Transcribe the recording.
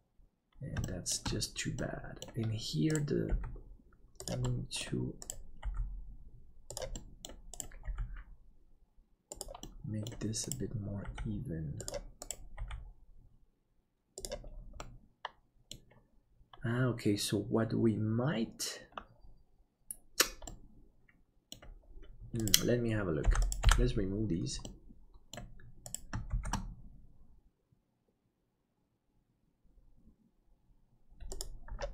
And that's just too bad. In here, I'm going to make this a bit more even. Okay, so what we might... let me have a look. Let's remove these.